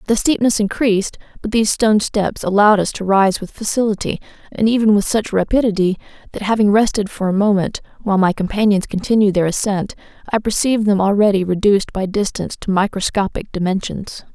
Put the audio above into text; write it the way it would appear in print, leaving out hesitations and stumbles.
The steepness increased, but these stone steps allowed us to rise with facility, and even with such rapidity that, having rested for a moment while my companions continued their ascent, I perceived them already reduced by distance to microscopic dimensions.